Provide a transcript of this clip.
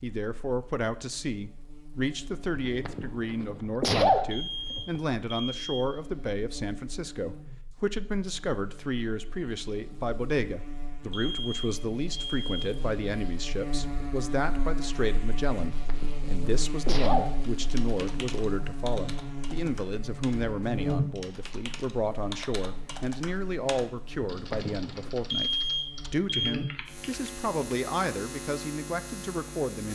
He therefore put out to sea, reached the 38th degree of north latitude, and landed on the shore of the Bay of San Francisco, which had been discovered 3 years previously by Bodega. The route which was the least frequented by the enemy's ships was that by the Strait of Magellan, and this was the one which De Noort was ordered to follow. The invalids, of whom there were many on board the fleet, were brought on shore, and nearly all were cured by the end of the fortnight. Due to him, this is probably either because he neglected to record them in